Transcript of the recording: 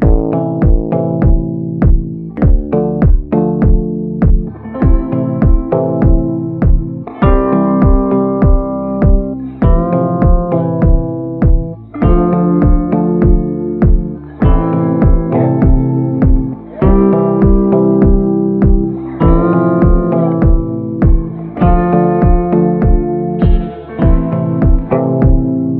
(no speech)